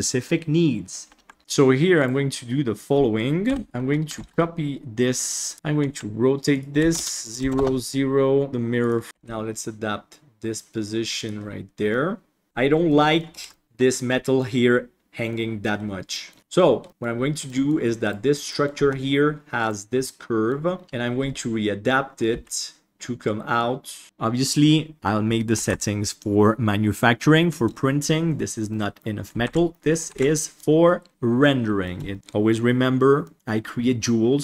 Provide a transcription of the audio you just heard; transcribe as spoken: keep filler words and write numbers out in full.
specific needs. So here I'm going to do the following. I'm going to copy this. I'm going to rotate this zero, zero, the mirror. Now let's adapt this position right there. I don't like this metal here hanging that much. So what I'm going to do is that this structure here has this curve and I'm going to readapt it to come out. Obviously, I'll make the settings for manufacturing, for printing. This is not enough metal. This is for rendering. It always remember, I create jewels.